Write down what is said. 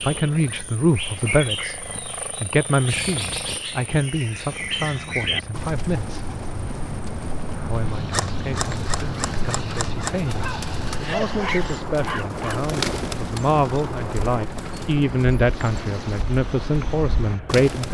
If I can reach the roof of the barracks and get my machine, I can be in Subclans quarters in 5 minutes. How am I to escape from this disgusting pain? The housemanship is special, perhaps, but the marvel and delight, even in that country of magnificent horsemen, great